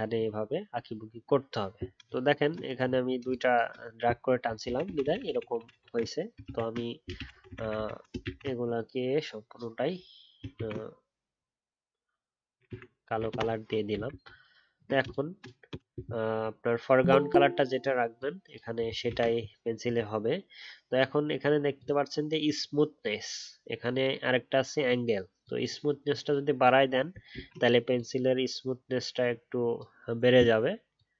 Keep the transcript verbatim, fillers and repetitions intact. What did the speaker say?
এখানে এভাবে আঁকিবুকি করতে হবে। তো দেখেন এখানে আমি দুইটা ড্র্যাগ করে টানছিলাম বিধায় এরকম হয়েছে। তো আমি এগুলাকে সম্পূর্ণটাই কালো কালার দিয়ে দিলাম। এখন আপনার ফরগ্রাউন্ড কালারটা যেটা রাখবেন এখানে সেটাই পেন্সিলে হবে। তো এখন এখানে দেখতে পাচ্ছেন যে স্মুথনেস, এখানে আরেকটা আছে অ্যাঙ্গেল। তো স্মুথনেসটা যদি বাড়ায় দেন তাহলে পেন্সিলের স্মুথনেসটা একটু বেড়ে যাবে।